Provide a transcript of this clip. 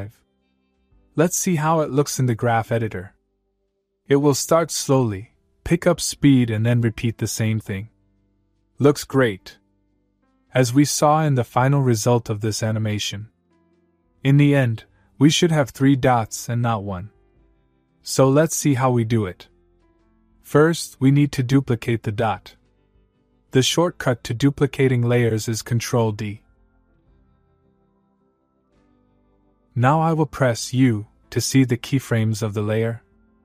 Let's see how it looks in the graph editor. It will start slowly, pick up speed and then repeat the same thing. Looks great. As we saw in the final result of this animation. In the end, we should have 3 dots and not 1. So let's see how we do it. First, we need to duplicate the dot. The shortcut to duplicating layers is Ctrl-D. Now I will press U to see the keyframes of the layer.